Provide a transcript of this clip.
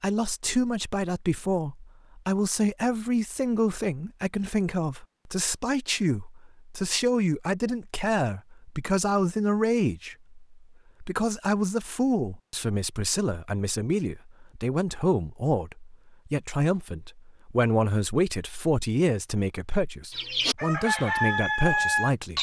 I lost too much by that before. I will say every single thing I can think of to spite you, to show you I didn't care because I was in a rage. Because I was the fool. For Miss Priscilla and Miss Amelia, they went home awed, yet triumphant. When one has waited 40 years to make a purchase, one does not make that purchase lightly.